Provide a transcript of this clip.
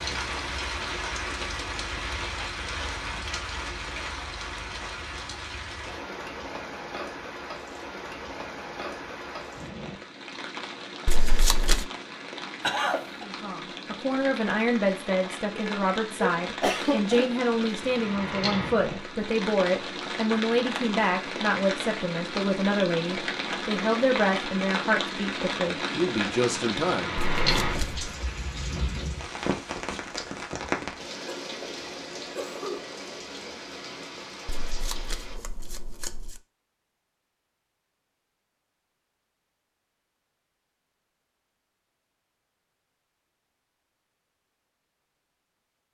A corner of an iron bedstead stuck into Robert's side, and Jane had only standing room for 1 foot, but they bore it, and when the lady came back, not with Septimus, but with another lady, they held their breath and their hearts beat quickly. You'll be just in time.